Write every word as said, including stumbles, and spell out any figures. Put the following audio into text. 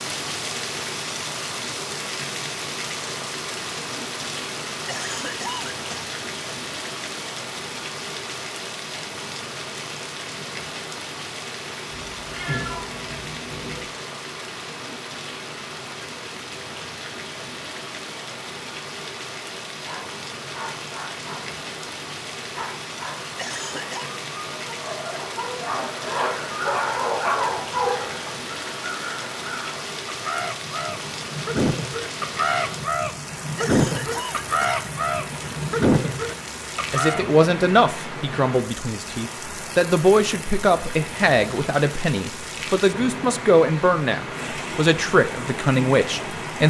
As if it wasn't enough, he grumbled between his teeth, that the boy should pick up a hag without a penny, but the goose must go and burn now, was a trick of the cunning witch, and